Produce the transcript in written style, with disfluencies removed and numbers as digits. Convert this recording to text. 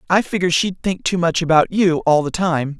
I figured she'd think too much about you all the time.